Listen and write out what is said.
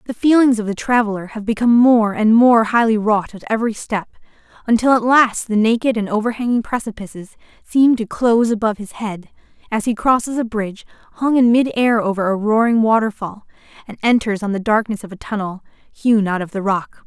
The feelings of the traveler have become more and more highly wrought at every step, until at last the naked and overhanging precipices seem to close above his head, as he crosses a bridge hung in mid-air over a roaring waterfall, and enters on the darkness of a tunnel hewn out of the rock.